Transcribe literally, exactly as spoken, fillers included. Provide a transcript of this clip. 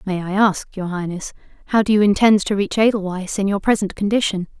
"May I ask, your Highness, how do you intend to reach Edelweiss in your present condition?"